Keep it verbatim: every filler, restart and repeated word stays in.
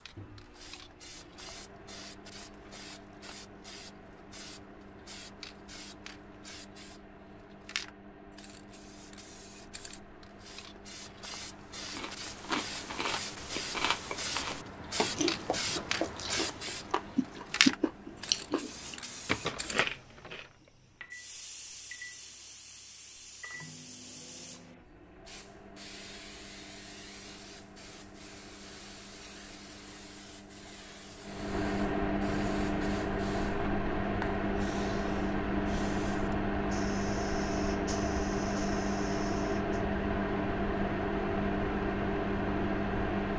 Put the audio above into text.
(no speech)